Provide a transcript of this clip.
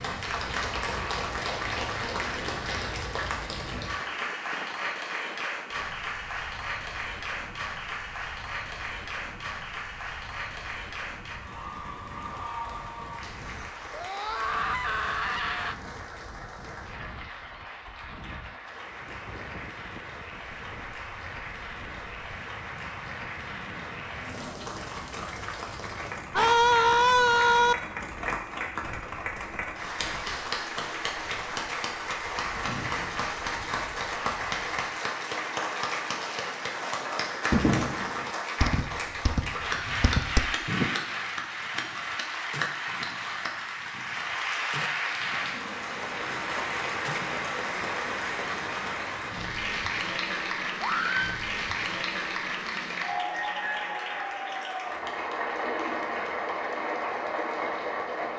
(no speech)